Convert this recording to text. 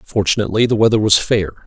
Fortunately, the weather was fair,